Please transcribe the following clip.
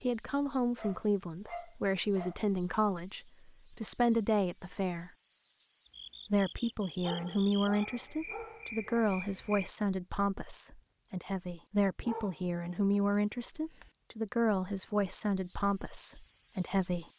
He had come home from Cleveland, where she was attending college, to spend a day at the fair. "There are people here in whom you are interested?" To the girl, his voice sounded pompous and heavy. "There are people here in whom you are interested?" To the girl, his voice sounded pompous and heavy.